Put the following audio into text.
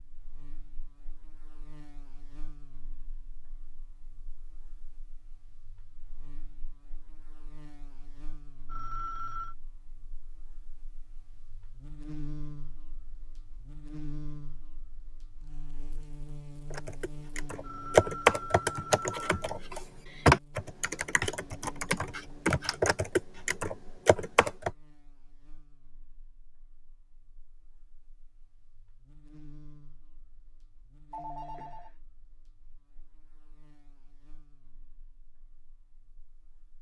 (no speech)